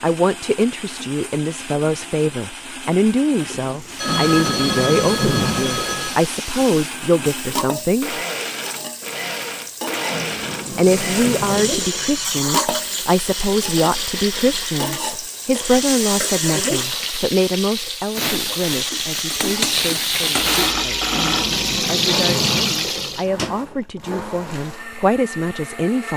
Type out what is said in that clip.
I want to interest you in this fellow's favor, and in doing so, I mean to be very open with you. I suppose you'll gift her something? And if we are to be Christians, I suppose we ought to be Christians. His brother-in-law said nothing, but made a most eloquent grimace as he turned his face toward his suitcase. As regards me, I have offered to do for him quite as much as any father